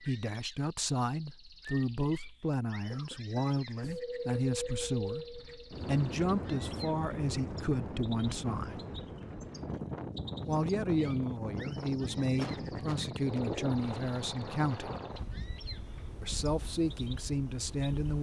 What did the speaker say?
He dashed outside, threw both flat irons wildly at his pursuer, and jumped as far as he could to one side. While yet a young lawyer, he was made prosecuting attorney of Harrison County. Self-seeking seemed to stand in the